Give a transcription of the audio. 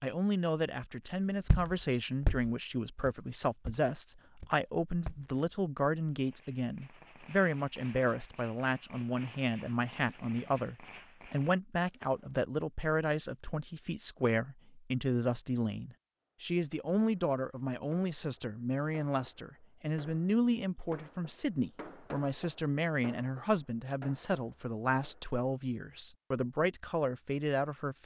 I only know that after 10 minutes' conversation, during which she was perfectly self-possessed, I opened the little garden gates again, very much embarrassed by the latch on one hand and my hat on the other, and went back out of that little paradise of 20 feet square into the dusty lane. She is the only daughter of my only sister, Marion Lester, and has been newly imported from Sydney, where my sister Marion and her husband have been settled for the last 12 years. For the bright color faded out of her